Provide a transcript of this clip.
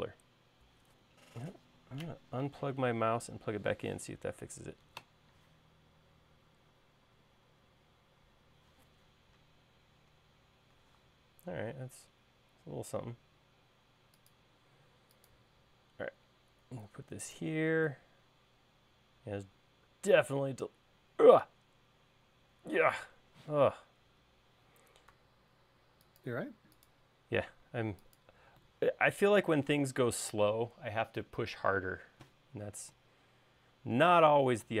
I'm going to unplug my mouse and plug it back in, see if that fixes it. All right, that's a little something. All right, I'm going to put this here. Yeah, it's definitely, yeah. Ugh. You right? Yeah, I feel like when things go slow, I have to push harder. And that's not always the